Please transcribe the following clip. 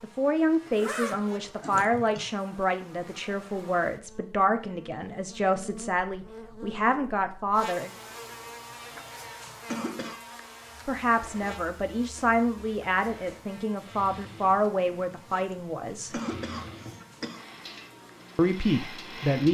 The 4 young faces on which the firelight shone brightened at the cheerful words, but darkened again as Joe said sadly, "We haven't got Father." Perhaps never, but each silently added it, thinking of Father far away where the fighting was. Repeat, that